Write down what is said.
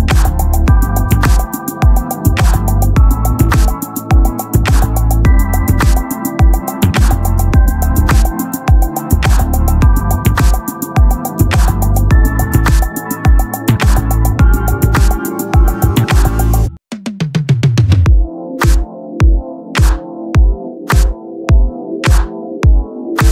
(no speech)